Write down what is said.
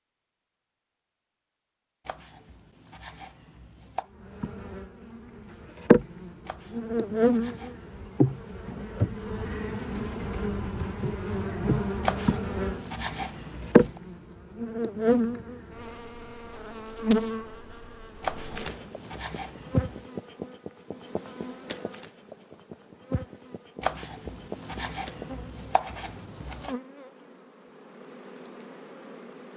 (no speech)